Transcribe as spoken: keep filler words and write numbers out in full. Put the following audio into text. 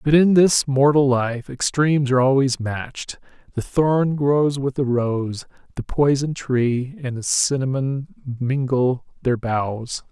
But in this mortal life, extremes are always matched. The thorn grows with the rose, the poison tree and the cinnamon mingle their boughs.